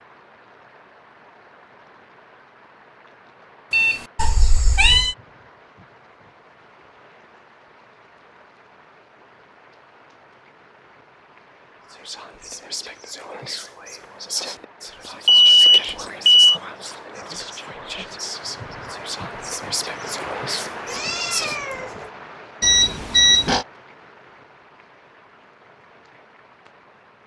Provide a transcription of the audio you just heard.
(no speech)